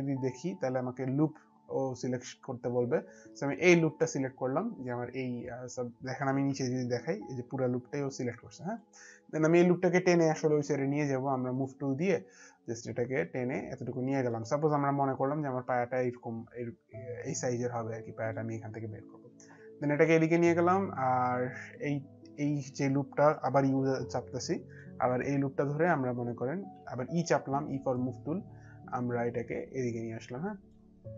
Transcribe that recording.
যদি দেখি তাহলে আমাকে লুপ ও সিলেক্ট করতে বলবে। সো আমি এই লুপটা সিলেক্ট করলাম, যে আমার এই সব দেখেন আমি নিচে যদি দেখাই এই যে পুরো লুপটাই ও সিলেক্ট করছে। হ্যাঁ, দেন আমি এই লুপটাকে টেনে আসলে ওই সাইডে নিয়ে যাব। আমরা মুভ টুল দিয়ে জাস্ট এটাকে টেনে এতটুকু নিয়ে গেলাম। সাপোজ আমরা মনে করলাম যে আমার পায়াটা এরকম এই সাইজের হবে আর কি, পায়াটা আমি এখান থেকে বের করবো। দেন এটাকে এদিকে নিয়ে গেলাম, আর এই যে লুপটা আবার ইউ চাপতেছি, আবার এই লুপটা ধরে আমরা মনে করেন আবার ই চাপলাম, ই ফর মুভ টুল, আমরা এটাকে এদিকে নিয়ে আসলাম। হ্যাঁ,